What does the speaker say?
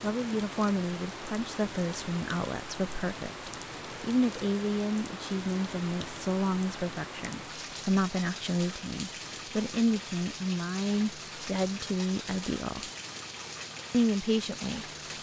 Lovely uniformity would quench the thirst for new outlets, for perfect, even if alien achievements of myths, so long as perfection had not been actually attained, would indicate a mind dead to the ideal. Listening impatiently,